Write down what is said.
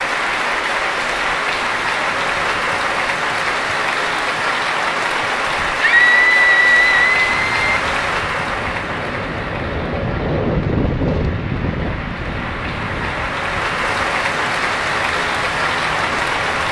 (no speech)